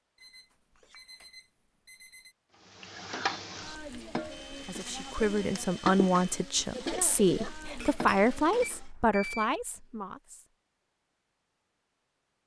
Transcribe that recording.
As if she quivered in some unwanted chill. Let's see. The fireflies, butterflies, moths.